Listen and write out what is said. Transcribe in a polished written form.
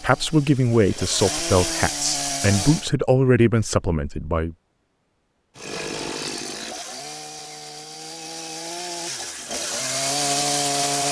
Caps were giving way to soft felt hats, and boots had already been supplemented by